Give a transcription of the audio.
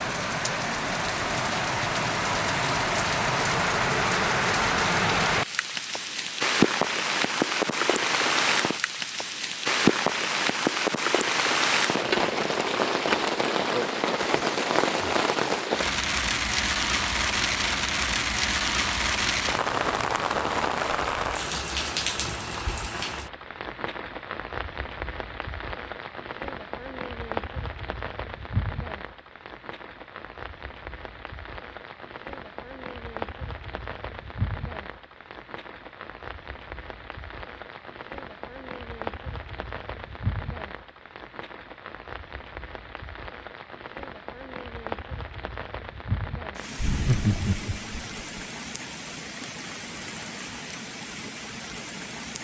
(no speech)